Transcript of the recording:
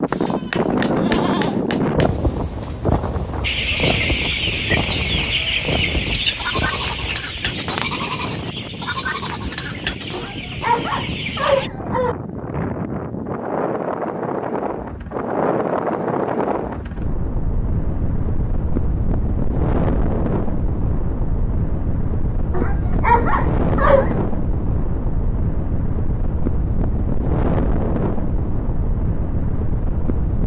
(no speech)